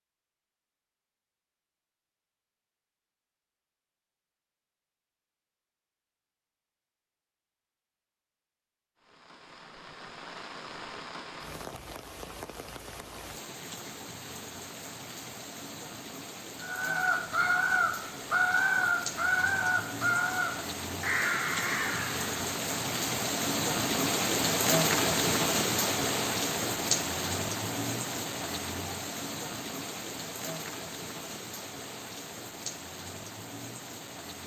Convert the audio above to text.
(no speech)